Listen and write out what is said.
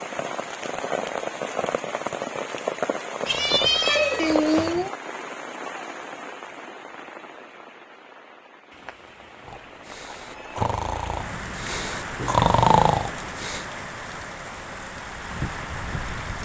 (no speech)